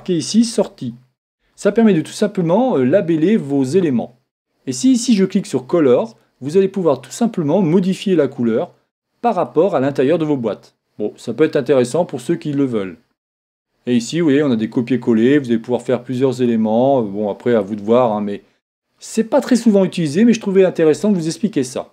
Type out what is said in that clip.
marqué ici sortie. Ça permet de tout simplement labeller vos éléments. Et si ici je clique sur Color, vous allez pouvoir tout simplement modifier la couleur par rapport à l'intérieur de vos boîtes. Bon, ça peut être intéressant pour ceux qui le veulent. Et ici, vous voyez, on a des copier-coller, vous allez pouvoir faire plusieurs éléments. Bon, après, à vous de voir, hein, mais c'est pas très souvent utilisé, mais je trouvais intéressant de vous expliquer ça.